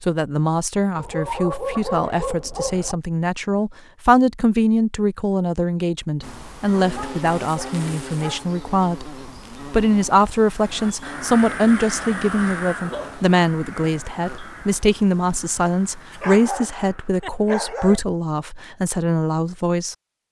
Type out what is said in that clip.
so that the master, after a few futile efforts to say something natural, found it convenient to recall another engagement, and left without asking the information required. But in his after-reflections, somewhat unjustly giving the man with the glazed head, mistaking the master's silence, raised his head with a coarse, brutal laugh, and said in a loud voice,